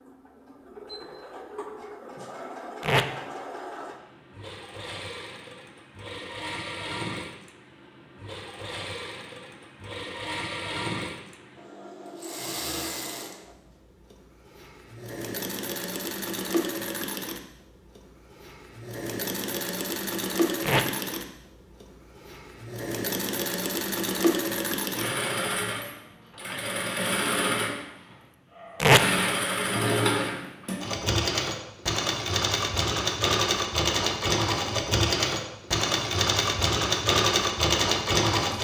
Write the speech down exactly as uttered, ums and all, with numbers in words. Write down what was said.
(no speech)